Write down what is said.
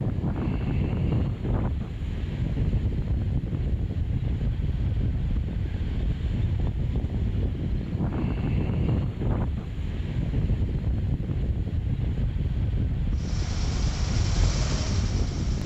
(no speech)